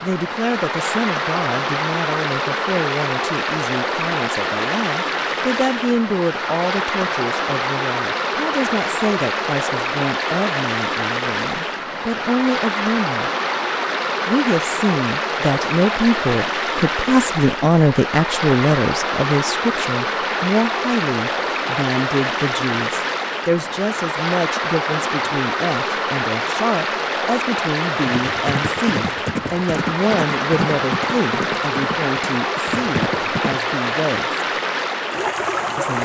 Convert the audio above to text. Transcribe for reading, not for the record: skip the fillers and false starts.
They declared that the Son of God did not only fulfill 1 or 2 easy requirements of the law, but that he endured all the tortures of the law. Paul does not say that Christ was born of man and woman, but only of woman. We have seen that no people could possibly honor the actual letters of a scripture more highly than did the Jews. There's just as much difference between F and F sharp as between B and C, and yet one would never think of referring to C as B raised.